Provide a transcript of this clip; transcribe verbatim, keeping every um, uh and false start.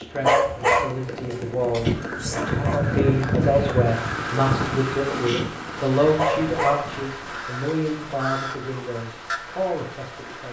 pressed and solidity of the wall, somehow being, as elsewhere, masked with brickwork, the low Tudor arches, the mullioned bars of the windows, all attest its